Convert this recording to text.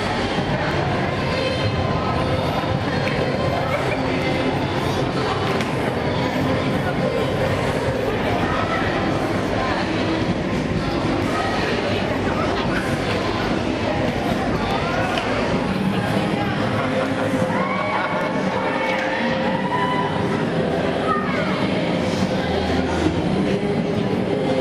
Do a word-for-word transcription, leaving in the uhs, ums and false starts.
(no speech)